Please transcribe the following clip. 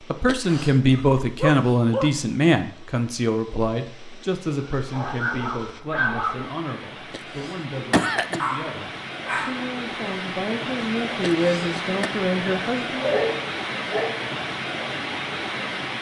A person can be both a cannibal and a decent man, Conceal replied, just as a person can be both gluttonous and honorable, but one doesn't excuse the other. Someone found Barbara Murphy with his daughter and her husband.